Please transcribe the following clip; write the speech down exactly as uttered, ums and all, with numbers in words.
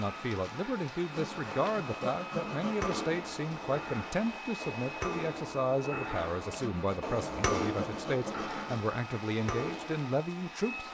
not feel at liberty to disregard the fact that many of the states seemed quite content to submit to the exercise of the powers assumed by the President of the United States, and were actively engaged in levying troops